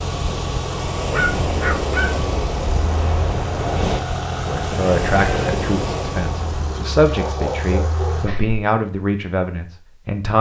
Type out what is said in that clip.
are attracted at truth's expense, so subjects they treat with being out of the reach of evidence. In time